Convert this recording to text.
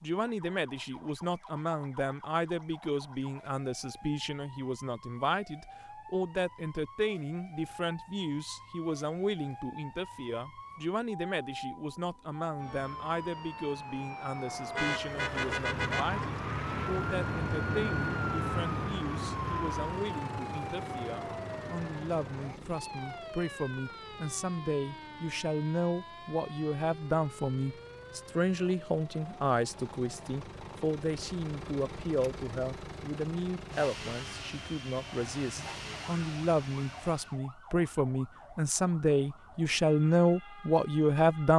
Giovanni de' Medici was not among them either because, being under suspicion, he was not invited, or that, entertaining different views, he was unwilling to interfere. Giovanni de' Medici was not among them either because, being under suspicion, he was not invited, or that, entertaining different views, he was unwilling to interfere. Only love me, trust me, pray for me, and someday you shall know what you have done for me. Strangely haunting eyes to Christie, for they seemed to appeal to her with a mute eloquence she could not resist. Only love me, trust me, pray for me, and someday you shall know what you have done